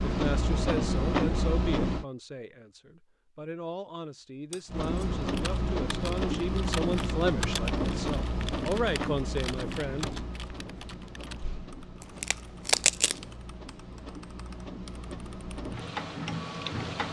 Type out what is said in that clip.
Master says so, then so be it, Conseil answered. But in all honesty, this lounge is enough to astonish even someone Flemish like myself. All right, Conseil, my friend.